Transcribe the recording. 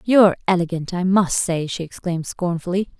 "You're elegant, I must say," she exclaimed scornfully.